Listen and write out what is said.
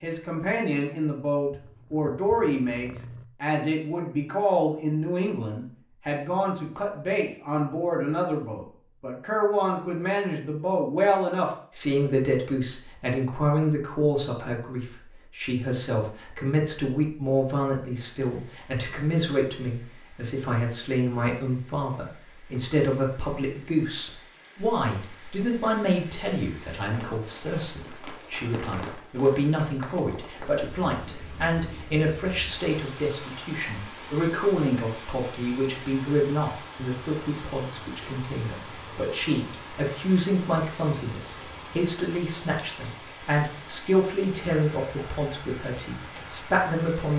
His companion in the boat, or dory mate, as it would be called in New England, had gone to cut bait on board another boat, but Kerwin could manage the boat well enough. Seeing the dead goose, and inquiring the cause of her grief, she herself commenced to weep more violently still, and to commiserate me, as if I had slain my own father, instead of a public goose. "Why, didn't my maid tell you that I am called Circe?" she replied. "There would be nothing for it but flight, and, in a fresh state of destitution, the recalling of poverty which had been driven off in the filthy pods which contained them." But she, accusing my clumsiness, hastily snatched them, and, skilfully tearing off the pods with her teeth, spat them upon